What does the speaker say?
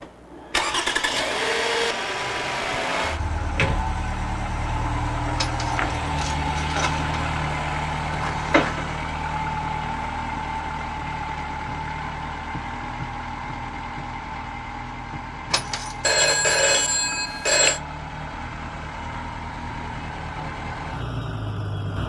(no speech)